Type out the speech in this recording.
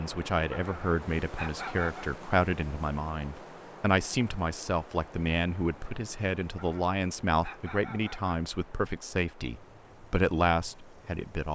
which I had ever heard made upon his character crowded into my mind, and I seemed to myself like the man who had put his head into the lion's mouth a great many times with perfect safety, but at last had it bit off.